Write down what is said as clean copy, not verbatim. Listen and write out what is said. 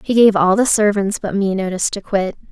He gave all the servants but me notice to quit.